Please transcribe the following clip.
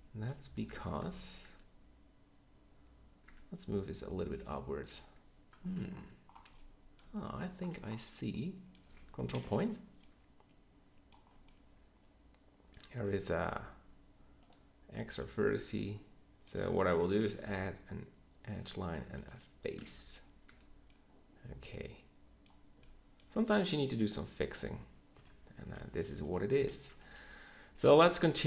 And that's because, let's move this a little bit upwards. Oh, I think I see control point. Here is a extra vertice. So what I will do is add an edge line and a face. Okay. Sometimes you need to do some fixing, and this is what it is. So let's continue.